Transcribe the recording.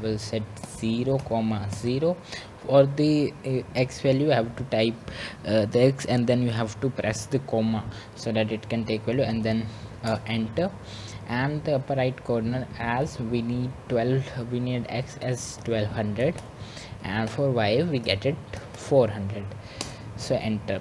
will set 0,0. For the x value you have to type the x, and then you have to press the comma so that it can take value, and then enter. And the upper right corner, as we need x as 1200, and for y we get it 400, so enter.